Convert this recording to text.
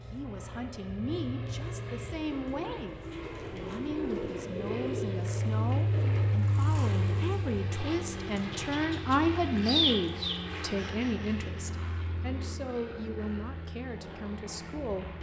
He was hunting me just the same way, running with his nose in the snow and following every twist and turn I had made. Take any interest. And so you will not care to come to school